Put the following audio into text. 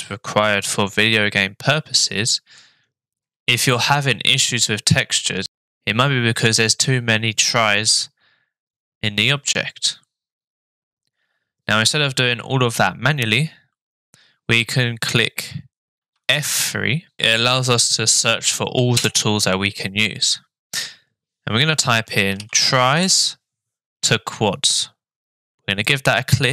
required for video game purposes, if you're having issues with textures, it might be because there's too many tries in the object. Now, instead of doing all of that manually, we can click F3. It allows us to search for all the tools that we can use. And we're going to type in tries to quads. We're going to give that a click.